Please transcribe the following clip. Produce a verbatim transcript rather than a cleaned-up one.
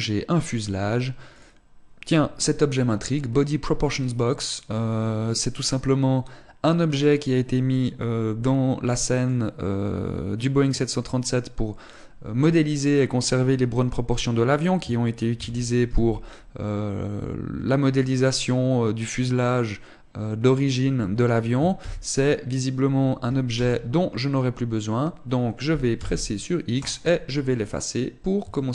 j'ai un fuselage. Tiens, cet objet m'intrigue, Body Proportions Box, euh, c'est tout simplement un objet qui a été mis euh, dans la scène euh, du Boeing sept cent trente-sept pour euh, modéliser et conserver les bonnes proportions de l'avion, qui ont été utilisées pour euh, la modélisation euh, du fuselage euh, d'origine de l'avion. C'est visiblement un objet dont je n'aurai plus besoin, donc je vais presser sur X et je vais l'effacer pour commencer